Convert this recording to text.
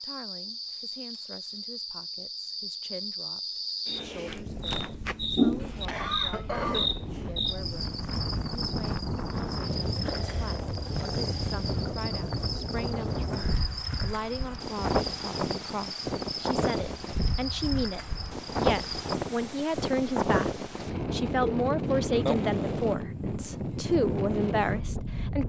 Tarling, his hands thrust into his pockets, his chin dropped, his shoulders bent, slowly walked the broad Bidware Road on his way to his flat. Suddenly he cried out, sprang down the trunk, alighting on a closet top of the cross. She said it, and she meant it. Yet, when he had turned his back, she felt more forsaken than before, and, too, was embarrassed, and